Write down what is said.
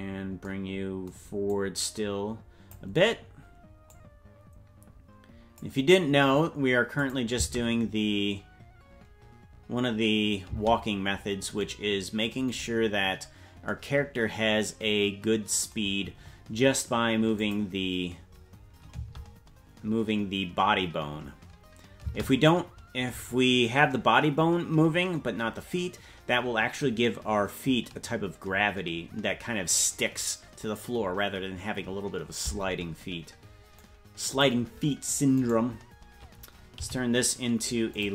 and bring you forward still a bit. If you didn't know, we are currently just doing one of the walking methods, which is making sure that our character has a good speed just by moving the body bone. If we have the body bone moving but not the feet, that will actually give our feet a type of gravity that kind of sticks to the floor rather than having a little bit of a sliding feet. Sliding feet syndrome. Let's turn this into a